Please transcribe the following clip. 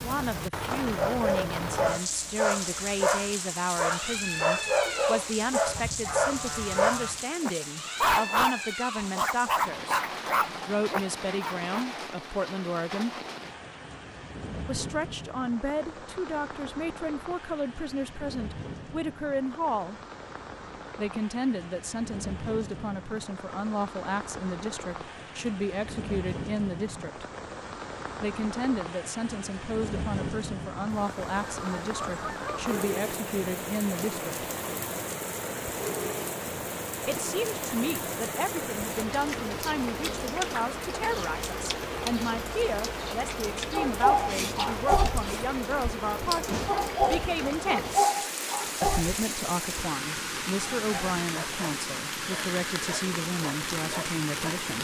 One of the few warning incidents during the grey days of our imprisonment was the unexpected sympathy and understanding of one of the government doctors, wrote Miss Betty Graham of Portland, Oregon. Was stretched on bed, 2 doctors, matron, 4 colored prisoners present, Whitaker and Hall. They contended that sentence imposed upon a person for unlawful acts in the district should be executed in the district. They contended that sentence imposed upon a person for unlawful acts in the district should be executed in the district. It seemed to me that everything had been done from the time we reached the workhouse to terrorize us, and my fear lest the extreme of outrage to be worked upon the young girls of our party became intense. A commitment to Occoquan. Mr. O'Brien of Council was directed to see the women to ascertain their condition.